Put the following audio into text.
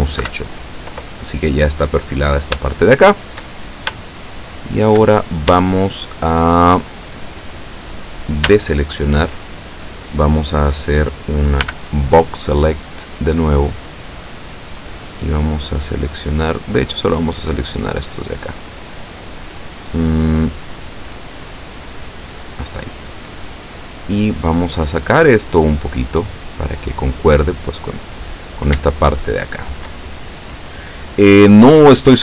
hecho. Así que ya está perfilada esta parte de acá. Y ahora vamos a deseleccionar. Vamos a hacer un box select de nuevo. Y vamos a seleccionar. De hecho, solo vamos a seleccionar estos de acá. Hasta ahí. Y vamos a sacar esto un poquito para que concuerde pues con esta parte de acá. No estoy